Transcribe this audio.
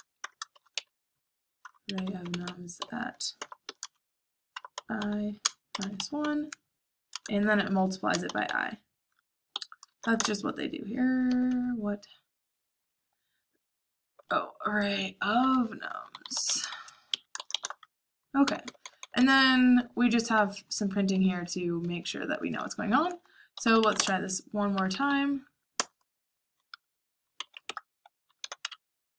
array of nums at I minus 1, and then it multiplies it by I. That's just what they do here. What? Oh, array of nums. Okay, and then we just have some printing here to make sure that we know what's going on. So let's try this one more time.